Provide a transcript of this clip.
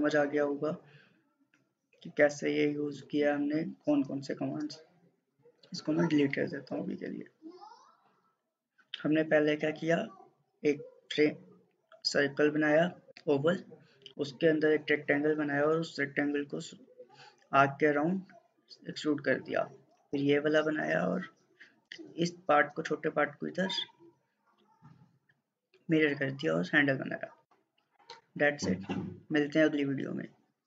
समझ आ गया होगा कि कैसे ये यूज़ किया हमने, कौन कौन से कमांड्स। इसको मैं डिलीट कर देता हूँ अभी के लिए। हमने पहले क्या किया, एक सर्कल बनाया ओवल, उसके अंदर एक रेक्टेंगल बनाया और उस रेक्टेंगल को आर्क के अराउंड एक्सट्रूड कर दिया। फिर ये वाला बनाया और इस पार्ट को, छोटे पार्ट को इधर मिरर कर दिया और हैंडल बनाया। That's it. मिलते हैं अगली वीडियो में।